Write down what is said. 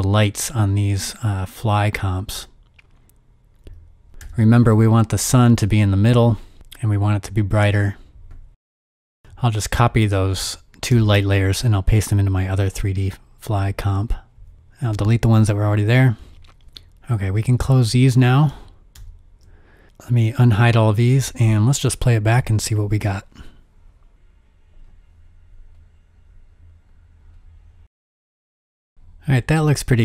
lights on these fly comps. Remember, we want the sun to be in the middle and we want it to be brighter. I'll just copy those 2 light layers and I'll paste them into my other 3D fly comp. I'll delete the ones that were already there. Okay, we can close these now. Let me unhide all these and let's just play it back and see what we got. Alright, that looks pretty